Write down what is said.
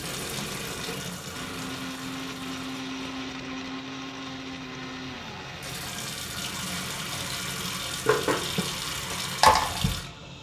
(no speech)